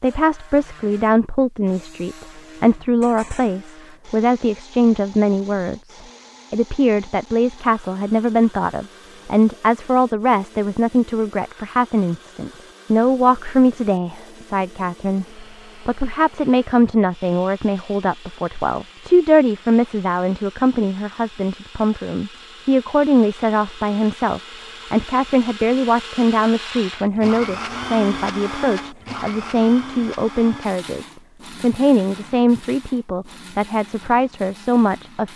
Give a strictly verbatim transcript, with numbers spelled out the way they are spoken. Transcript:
They passed briskly down Pulteney Street and through Laura Place, without the exchange of many words. It appeared that Blaise Castle had never been thought of, and as for all the rest, there was nothing to regret for half an instant. "No walk for me today," sighed Catherine. "But perhaps it may come to nothing, or it may hold up before twelve." Too dirty for Missus Allen to accompany her husband to the pump room, he accordingly set off by himself, and Catherine had barely watched him down the street when her notice was claimed by the approach of the same two open carriages, containing the same three people that had surprised her so much a